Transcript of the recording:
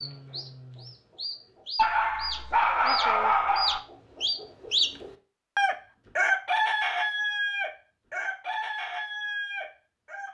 (no speech)